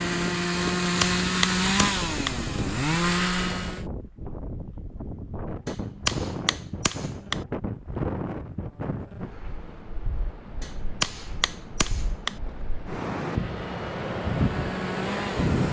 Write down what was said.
(no speech)